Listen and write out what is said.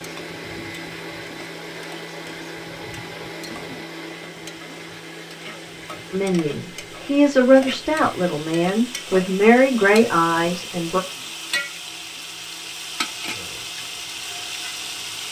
Minion. He is a rather stout little man with merry gray eyes and